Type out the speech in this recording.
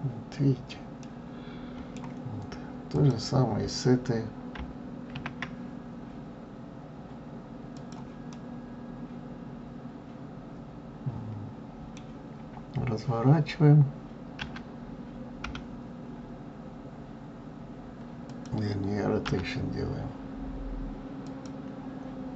Вот видите. Вот. То же самое и с этой. Разворачиваем. Вернее, rotation делаем.